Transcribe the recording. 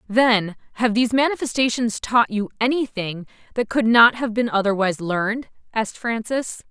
Then, have these manifestations taught you anything that could not have been otherwise learned? Asked Francis.